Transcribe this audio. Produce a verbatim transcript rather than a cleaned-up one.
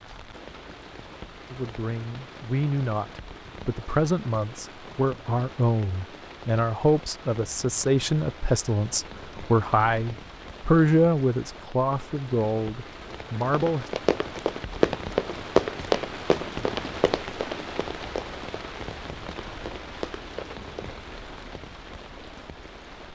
would bring, we knew not, but the present months were our own, and our hopes of a cessation of pestilence were high. Persia, with its cloth of gold, marble,